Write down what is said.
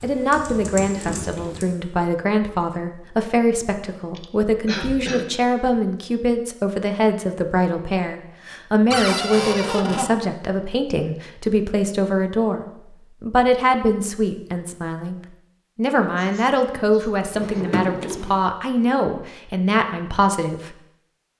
It had not been the grand festival dreamed by the grandfather, a fairy spectacle, with a confusion of cherubim and cupids over the heads of the bridal pair, a marriage worthy to form the subject of a painting to be placed over a door. But it had been sweet and smiling. "Never mind, that old cove who has something the matter with his paw, I know, and that I'm positive."